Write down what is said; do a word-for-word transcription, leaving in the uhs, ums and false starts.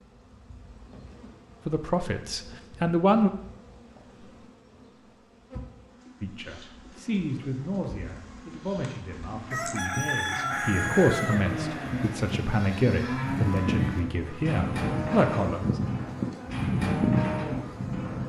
for the prophets, and the one creature, seized with nausea, it vomited him after three days. He of course commenced with such a panegyric, the legend we give here. The columns